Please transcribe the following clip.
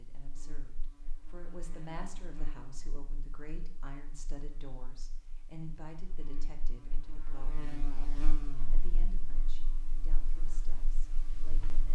and observed, for it was the master of the house who opened the great iron-studded doors and invited the detective into the broad hall, at the end of which, down 3 steps, lay the